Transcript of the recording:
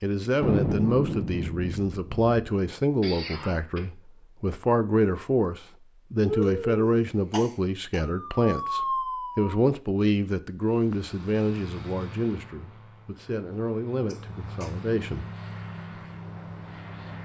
It is evident that most of these reasons apply to a single local factory with far greater force than to a federation of locally scattered plants. It was once believed that the growing disadvantages of large industry would set an early limit to consolidation.